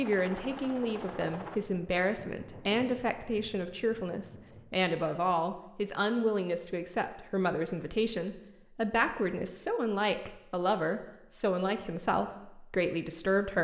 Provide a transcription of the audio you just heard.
in taking leave of them, his embarrassment and affectation of cheerfulness, and above all, his unwillingness to accept her mother's invitation, a backwardness so unlike a lover, so unlike himself, greatly disturbed her.